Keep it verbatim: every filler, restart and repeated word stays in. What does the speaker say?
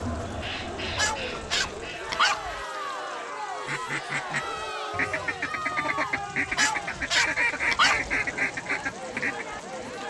(no speech)